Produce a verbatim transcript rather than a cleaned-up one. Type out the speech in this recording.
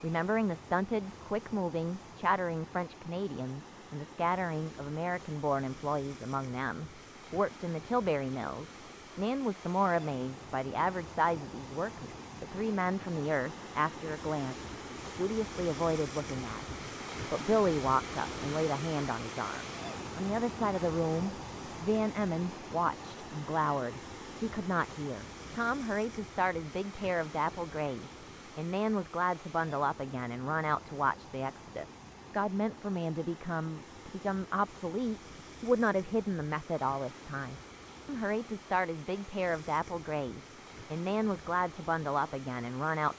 remembering the stunted, quick-moving, chattering French Canadians and the scattering of American-born employees among them, who worked in the Tilbury mills, Nan was some more amazed by the average size of these workmen. The three men from the earth, after a glance, studiously avoided looking at him, but Billy walked up and laid a hand on his arm. On the other side of the room, Van Emmon watched and glowered. He could not hear. Tom hurried to start his big pair of dapple grays, and Nan was glad to bundle up again and run out to watch the exodus. God meant for man to become, to become obsolete. He would not have hidden the method all this time. Tom hurried to start his big pair of dapple grays, and Nan was glad to bundle up again and run out